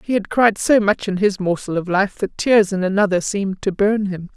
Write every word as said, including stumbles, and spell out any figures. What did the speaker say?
He had cried so much in his morsel of life that tears in another seemed to burn him.